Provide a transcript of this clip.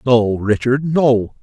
No, Richard, no.